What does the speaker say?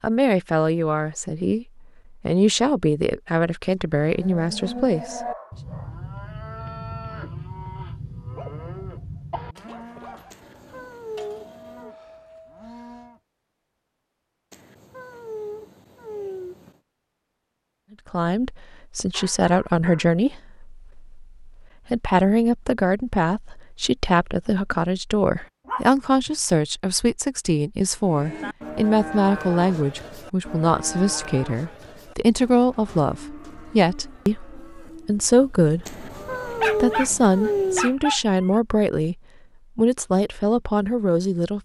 "A merry fellow you are," said he, "and you shall be the Abbot of Canterbury in your master's place." Had climbed since she set out on her journey, and pattering up the garden path, she tapped at the cottage door. The unconscious search of Sweet 16 is for, in mathematical language which will not sophisticate her, the integral of love, yet, and so good, that the sun seemed to shine more brightly when its light fell upon her rosy little